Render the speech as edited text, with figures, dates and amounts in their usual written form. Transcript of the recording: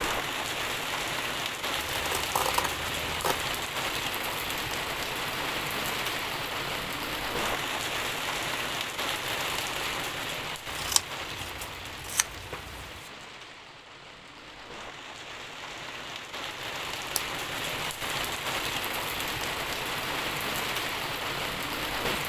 (no speech)